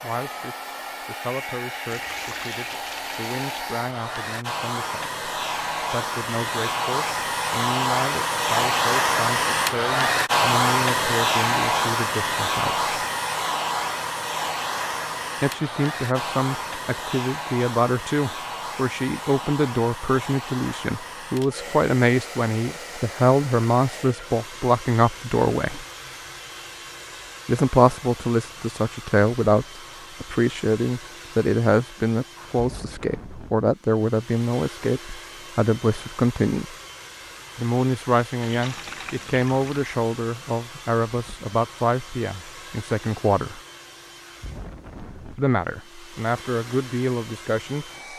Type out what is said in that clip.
Whilst the solitary search proceeded, the wind sprang up again from the south, but with no great force, and meanwhile the sky showed signs of clearing, and a near clear wind through the distant clouds. Yet she seemed to have some activity about her too, for she opened the door personally to Lucien, who was quite amazed when he beheld her monstrous bulk blocking up the doorway. It is impossible to listen to such a tale without appreciating that it has been a close escape, or that there would have been no escape had the blizzard continued. The moon is rising again. It came over the shoulder of Erebus about 5 p.m. in second quarter. The matter, and after a good deal of discussion,